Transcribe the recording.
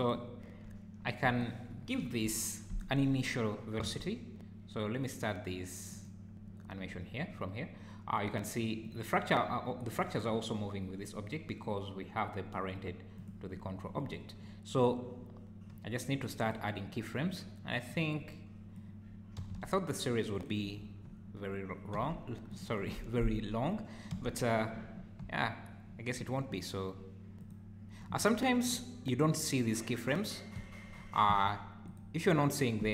So I can give this an initial velocity. So let me start this animation here from here. You can see the fractures are also moving with this object because we have them parented to the control object. So I just need to start adding keyframes, and I thought the series would be very long, but yeah, I guess it won't be. So sometimes you don't see these keyframes. If you're not seeing them,